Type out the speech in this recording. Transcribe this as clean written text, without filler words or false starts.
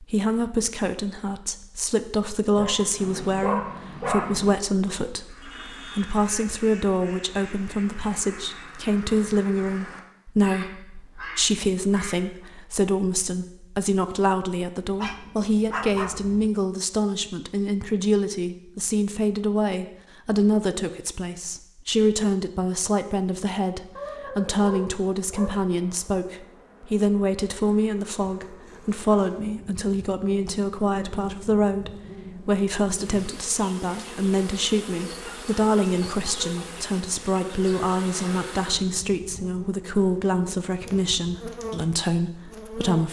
He hung up his coat and hat, slipped off the galoshes he was wearing, for it was wet underfoot, and passing through a door which opened from the passage, came to his living room. "No, she fears nothing," said Ormiston, as he knocked loudly at the door. While he yet gazed in mingled astonishment and incredulity, the scene faded away, and another took its place. She returned it by a slight bend of the head, and turning toward his companion, spoke. He then waited for me in the fog, and followed me until he got me into a quiet part of the road, where he first attempted to sandbag and then to shoot me. The darling in question turned his bright blue eyes on that dashing street singer with a cool glance of recognition, and tone, but I'm